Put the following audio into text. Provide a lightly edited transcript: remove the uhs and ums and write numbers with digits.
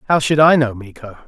How should I know, Miko?